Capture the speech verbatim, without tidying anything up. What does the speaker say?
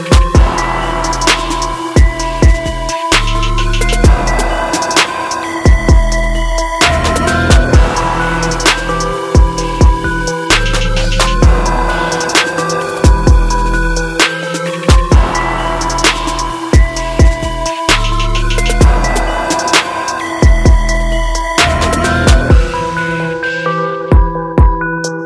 (no speech)